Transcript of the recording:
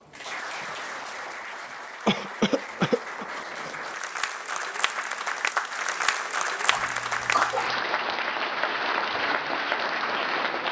(no speech)